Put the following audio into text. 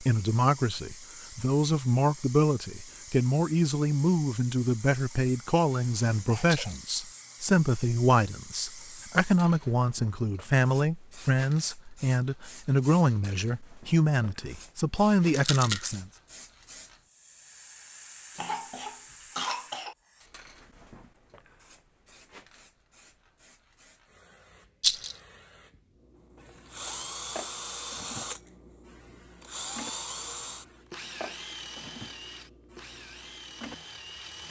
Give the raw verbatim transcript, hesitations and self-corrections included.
In a democracy, those of marked ability can more easily move into the better paid callings and professions. Sympathy widens. Economic wants include family, friends, and, in a growing measure, humanity. Supply in the economic sense.